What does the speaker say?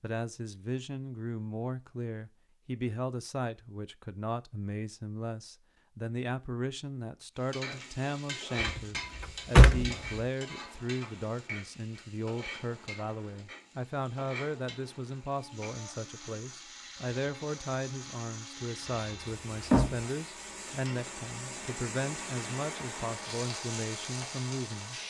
But as his vision grew more clear, he beheld a sight which could not amaze him less than the apparition that startled Tam O'Shanter as he glared through the darkness into the old kirk of Alloway. I found, however, that this was impossible in such a place. I therefore tied his arms to his sides with my suspenders and necktie to prevent as much as possible inflammation from moving.